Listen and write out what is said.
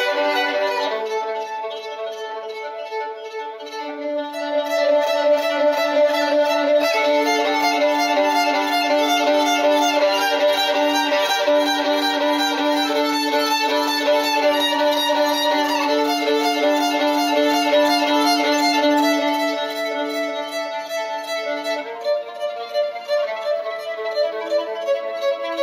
(no speech)